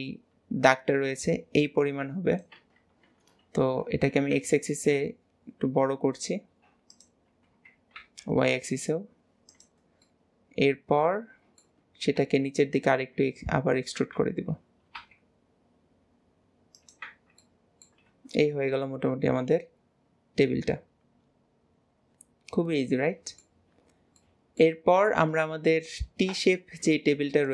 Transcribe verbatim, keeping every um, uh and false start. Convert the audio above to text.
দাগটা রয়েছে এই পরিমাণ হবে। তো এটাকে আমি এক্স অ্যাক্সিসে একটু বড় করছি, ওয়াই অ্যাক্সিসেও, এরপর সেটাকে নিচের দিকে আরেকটু আবার এক্সট্রুড করে দিব। এই হয়ে গেল মোটামুটি আমাদের টেবিলটা, খুবই ইজি রাইট। এরপর আমরা আমাদের টি শেপ যে টেবিলটা